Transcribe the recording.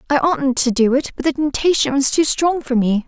I oughtn't to do it, but the temptation was too strong for me.